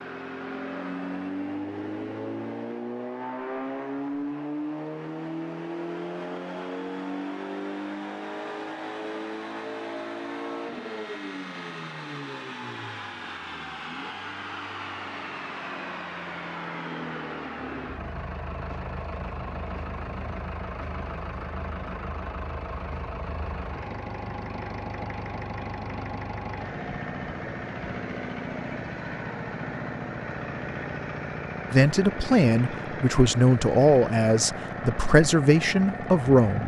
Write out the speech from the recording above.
Invented a plan which was known to all as the Preservation of Rome.